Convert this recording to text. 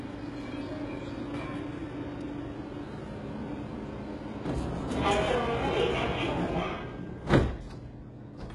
(no speech)